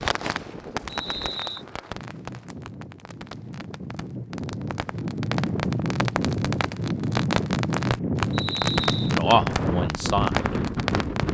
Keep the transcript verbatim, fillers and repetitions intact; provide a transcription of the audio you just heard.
Oh, one side.